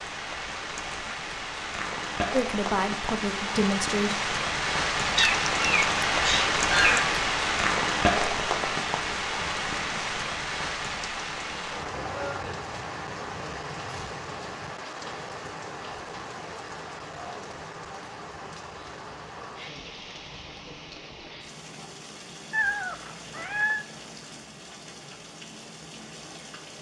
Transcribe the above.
The bad public demonstration.